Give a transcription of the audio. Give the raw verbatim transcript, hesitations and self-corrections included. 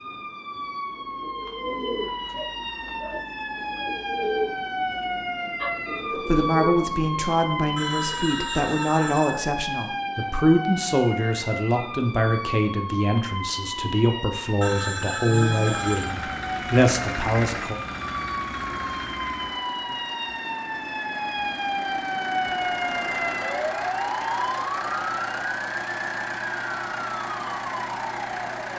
For the marble was being trodden by numerous feet that were not at all exceptional. The prudent soldiers had locked and barricaded the entrances to the upper floors of the whole right wing, lest the palace court